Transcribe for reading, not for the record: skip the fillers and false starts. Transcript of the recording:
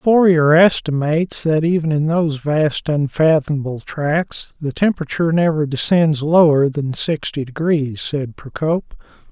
Fourier estimates that even in those vast unfathomable tracts, the temperature never descends lower than 60 degrees, said Procope.